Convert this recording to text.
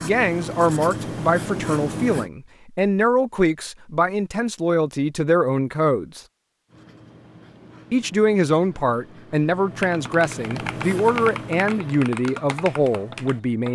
Gangs are marked by fraternal feeling, and narrow cliques by intense loyalty to their own codes. Each doing his own part and never transgressing, the order and unity of the whole would be maintained.